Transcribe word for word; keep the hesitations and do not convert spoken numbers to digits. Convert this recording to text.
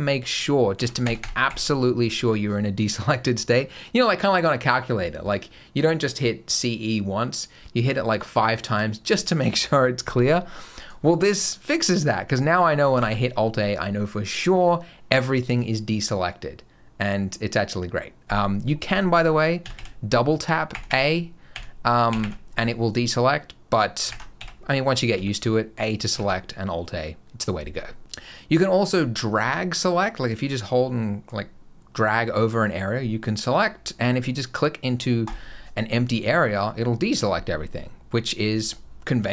Make sure, just to make absolutely sure you're in a deselected state, you know, like kind of like on a calculator, like you don't just hit C E once, you hit it like five times just to make sure it's clear. Well, this fixes that, because now I know when I hit Alt A, I know for sure everything is deselected, and it's actually great. Um, you can, by the way, double tap A, um, and it will deselect, but I mean, once you get used to it, A to select and Alt A, it's the way to go. You can also drag select, like if you just hold and like drag over an area, you can select, and if you just click into an empty area, it'll deselect everything, which is convenient.